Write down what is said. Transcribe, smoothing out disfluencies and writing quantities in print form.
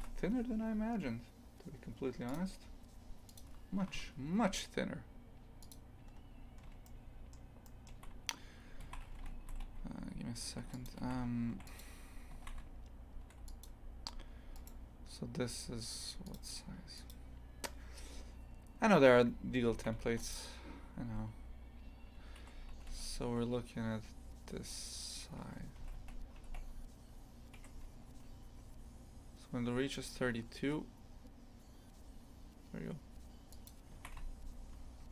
thinner than I imagined, to be completely honest. Much, much thinner. Give me a second. So this is what size? I know there are needle templates. I know. So we're looking at this side. So when the reach is 32, there you go.